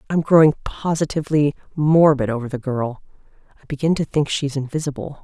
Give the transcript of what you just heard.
I'm growing positively morbid over the girl. I begin to think she's invisible.